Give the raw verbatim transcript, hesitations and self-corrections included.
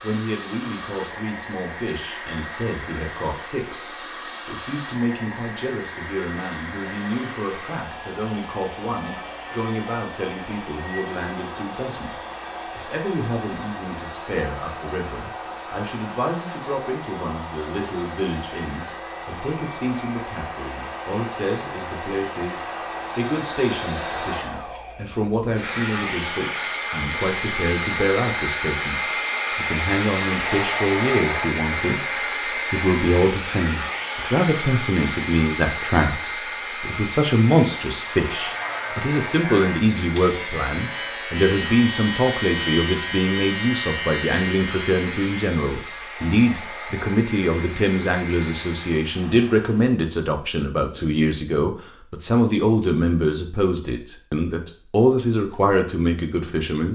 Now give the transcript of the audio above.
When he had really caught three small fish and said he had caught six, it used to make him quite jealous to hear a man who he knew for a fact had only caught one going about telling people who had landed two dozen. If ever you have an evening to spare up the river, I should advise you to drop into one of the little village inns and take a seat in the tap room. All it says is the place is a good station for fishing, and from what I have seen in the district, I am quite prepared to bear out this statement. You can hang on and fish for a year if you want to. It will be all the same. It rather fascinated me, that trout. It was such a monstrous fish. It is a simple and easily worked plan, and there has been some talk lately of its being made use of by the angling fraternity in general. Indeed, the committee of the Thames Anglers Association did recommend its adoption about two years ago, but some of the older members opposed it, and that all that is required to make a good fisherman